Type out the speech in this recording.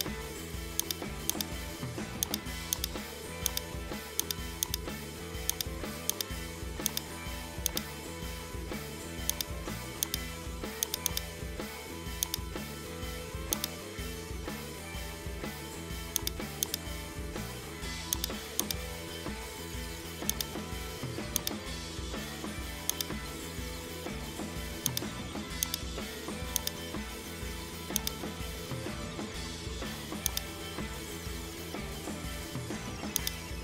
(no speech)